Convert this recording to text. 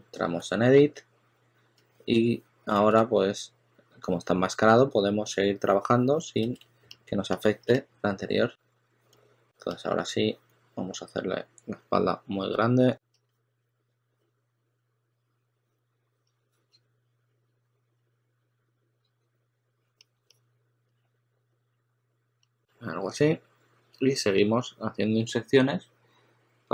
Entramos en Edit y ahora pues como está enmascarado podemos seguir trabajando sin que nos afecte la anterior. Entonces ahora sí vamos a hacerle la espalda muy grande. Algo así. Y seguimos haciendo insecciones